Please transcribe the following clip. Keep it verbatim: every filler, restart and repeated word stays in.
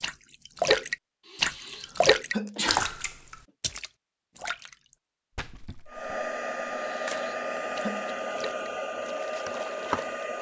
(no speech)